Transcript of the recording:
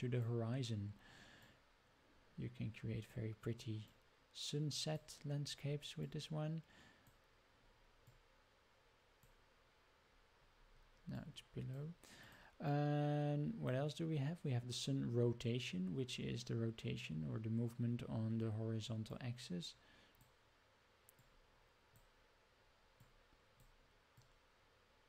to the horizon. You can create very pretty sunset landscapes with this one. Now it's below. What else do we have? We have the sun rotation, which is the rotation or the movement on the horizontal axis.